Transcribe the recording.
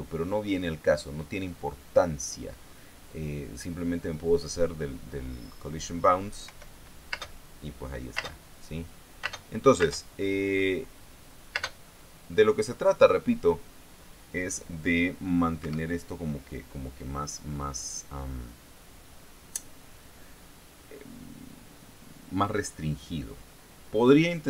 pero no viene el caso, no tiene importancia. Simplemente me puedo deshacer del collision bounce y pues ahí está, ¿sí? Entonces, de lo que se trata, repito, es de mantener esto como que más restringido. Podría intentar